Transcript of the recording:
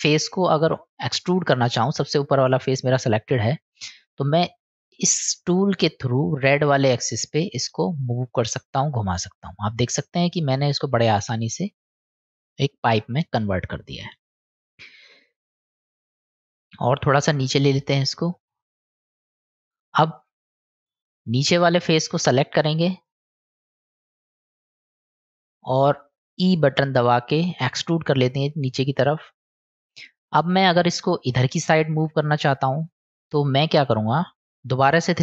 Face को अगर extrude करना चाहूँ, सबसे ऊपर वाला फेस मेरा सेलेक्टेड है, तो मैं इस टूल के थ्रू रेड वाले एक्सिस पे इसको मूव कर सकता हूँ, घुमा सकता हूँ। आप देख सकते हैं कि मैंने इसको बड़े आसानी से एक पाइप में कन्वर्ट कर दिया है। और थोड़ा सा नीचे ले लेते हैं इसको। अब नीचे वाले फेस को सेलेक्ट करेंगे और ई बटन दबा के एक्सट्रूड कर लेते हैं नीचे की तरफ। अब मैं अगर इसको इधर की साइड मूव करना चाहता हूं तो मैं क्या करूंगा, दोबारा से